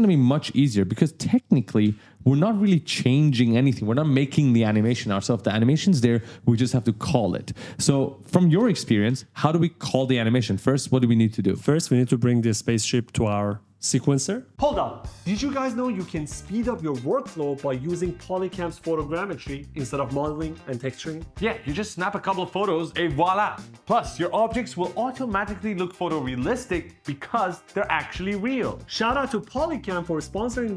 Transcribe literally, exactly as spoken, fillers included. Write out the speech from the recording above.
to be much easier because technically we're not really changing anything. We're not making the animation ourselves. The animation's there. We just have to call it. So from your experience, how do we call the animation? First, what do we need to do? First, we need to bring the spaceship to our sequencer. Hold on. Did you guys know you can speed up your workflow by using Polycam's photogrammetry instead of modeling and texturing? Yeah, you just snap a couple of photos and voila. Plus, your objects will automatically look photorealistic because they're actually real. Shout out to Polycam for sponsoring